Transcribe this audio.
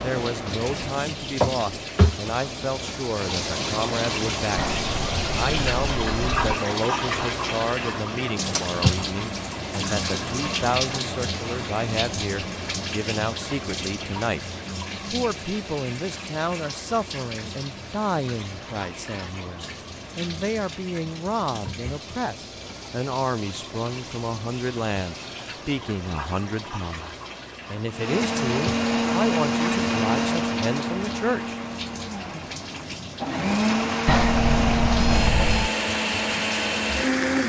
There was no time to be lost, and I felt sure that the comrades would back me. I now knew that the locus had charge of the meeting tomorrow evening, and that the 2,000 circulars I have here were given out secretly tonight. "Poor people in this town are suffering and dying," cried Samuel, "and they are being robbed and oppressed." An army sprung from 100 lands, speaking 100 tongues. "And if it is true, I want you to drive such men from the church."